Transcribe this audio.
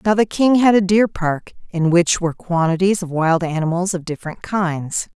Now the king had a deer park, in which were quantities of wild animals of different kinds.